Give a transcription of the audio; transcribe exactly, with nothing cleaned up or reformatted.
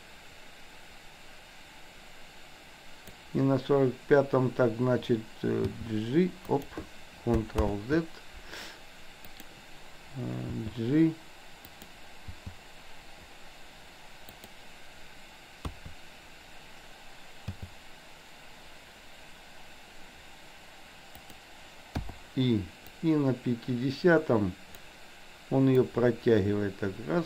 И на сорок пятом, так, значит, G, оп, Ctrl-Z, G, И, и на пятидесятом он ее протягивает так раз.